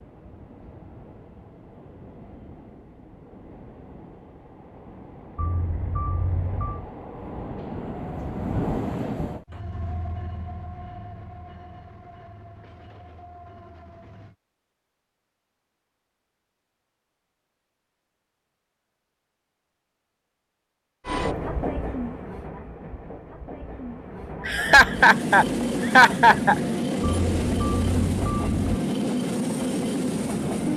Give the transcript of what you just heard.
(no speech)